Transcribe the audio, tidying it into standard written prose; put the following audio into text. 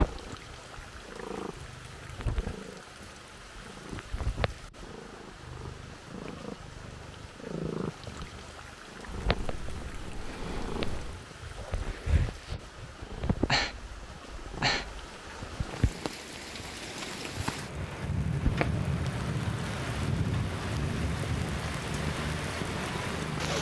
(no speech)